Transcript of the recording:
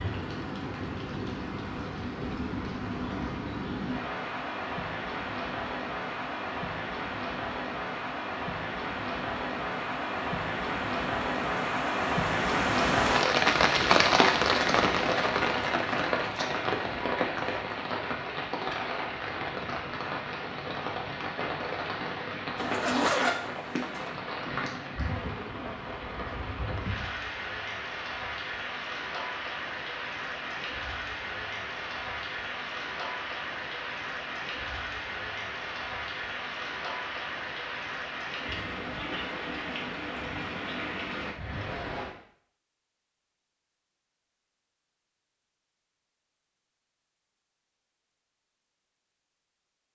(no speech)